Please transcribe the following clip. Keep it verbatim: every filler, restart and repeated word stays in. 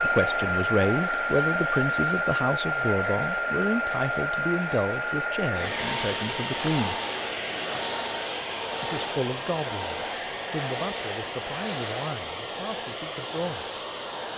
The question was raised whether the princes of the House of Bourbon were entitled to be indulged with chairs in the presence of the Queen. It was full of goblins, whom the butler was supplying with wine as fast as he could draw it.